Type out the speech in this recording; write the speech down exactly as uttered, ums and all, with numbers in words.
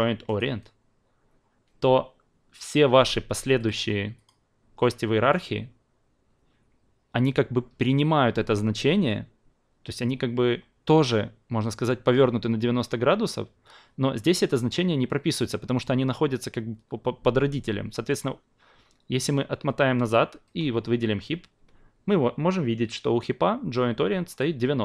Point Orient, то все ваши последующие кости в иерархии, они как бы принимают это значение, то есть они как бы тоже, можно сказать, повернуты на девяносто градусов, но здесь это значение не прописывается, потому что они находятся как бы под родителем. Соответственно, если мы отмотаем назад и вот выделим хип, мы можем видеть, что у хипа Joint Orient стоит девяносто.